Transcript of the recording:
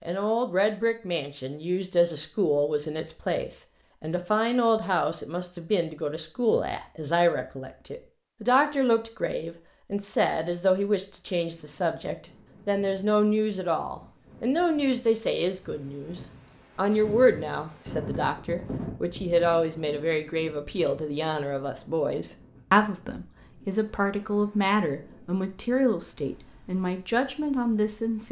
An old red brick mansion, used as a school, was in its place, and a fine old house it must have been to go to school at, as I recollect it." The doctor looked grave, and said, as though he wished to change the subject, "Then there's no news at all. And no news, they say, is good news." "On your word, now," said the doctor, which he had always made a very grave appeal to the honour of us boys. "Half of them is a particle of matter, a material state, and my judgment on this insane